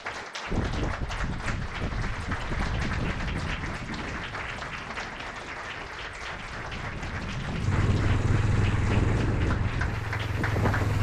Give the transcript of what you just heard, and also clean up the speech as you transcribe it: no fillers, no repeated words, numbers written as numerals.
(no speech)